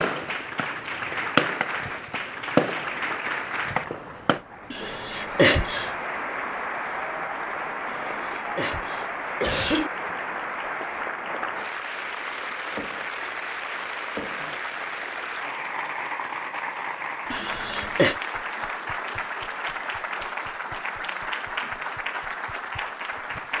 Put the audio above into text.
(no speech)